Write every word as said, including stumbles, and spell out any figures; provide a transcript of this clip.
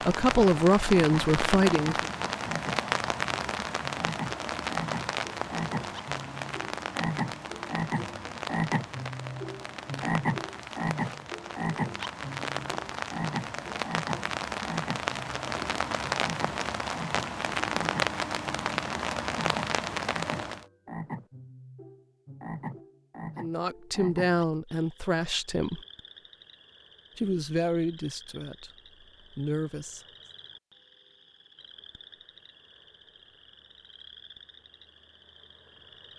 A couple of ruffians were fighting. Knocked him down and thrashed him. She was very distraught, nervous.